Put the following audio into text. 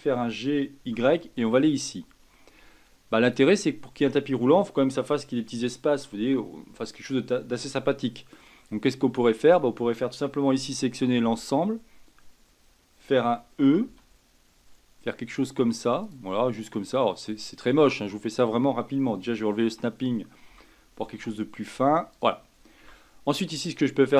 faire un GY et on va aller ici. L'intérêt, c'est que pour qu'il y ait un tapis roulant, il faut quand même que ça fasse qu'il y ait des petits espaces, vous voyez, on fasse quelque chose d'assez sympathique. Donc qu'est-ce qu'on pourrait faire? On pourrait faire tout simplement ici sectionner l'ensemble, faire un E, faire quelque chose comme ça, voilà, juste comme ça. C'est très moche, hein, je vous fais ça vraiment rapidement. Déjà, je vais enlever le snapping pour quelque chose de plus fin, voilà. Ensuite, ici, ce que je peux faire,